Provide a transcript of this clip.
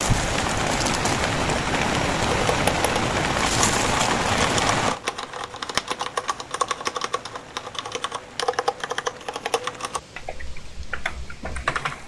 (no speech)